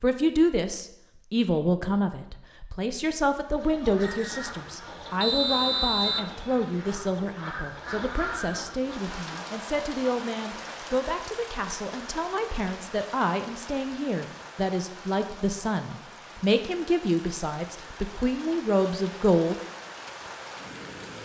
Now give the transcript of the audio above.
For if you do this, evil will come of it. Place yourself at the window with your sisters. I will ride by and throw you the silver apple." So the Princess stayed with him and said to the old man, "Go back to the castle and tell my parents that I am staying here, that is like the sun. Make him give you, besides, the queenly robes of gold